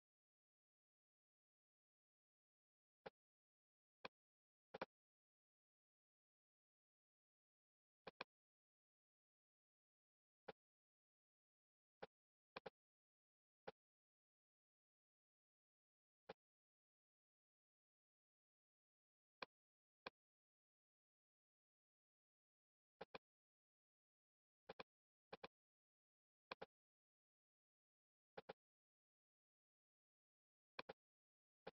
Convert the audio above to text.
(no speech)